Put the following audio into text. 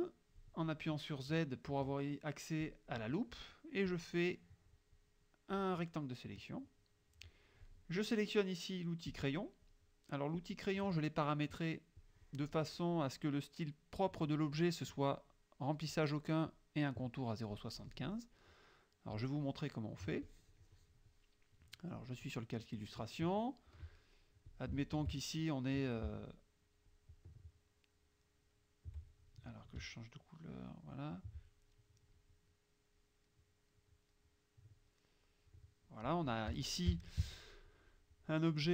en appuyant sur Z pour avoir accès à la loupe, et je fais un rectangle de sélection. Je sélectionne ici l'outil crayon. Alors l'outil crayon, je l'ai paramétré de façon à ce que le style propre de l'objet, ce soit remplissage aucun et un contour à 0,75. Alors je vais vous montrer comment on fait. Alors je suis sur le calque illustration. Admettons qu'ici on est... Alors que je change de couleur, voilà. Voilà, on a ici un objet